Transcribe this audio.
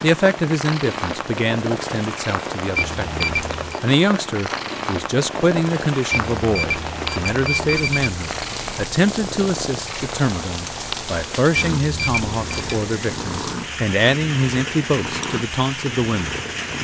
The effect of his indifference began to extend itself to the other spectators, and the youngster, who was just quitting the condition of a boy to enter the state of manhood, attempted to assist the termagant by flourishing his tomahawk before their victim and adding his empty boast to the taunts of the women.